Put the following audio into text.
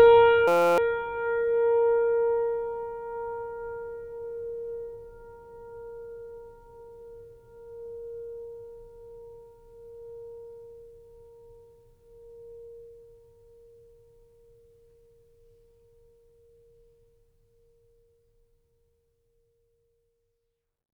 (no speech)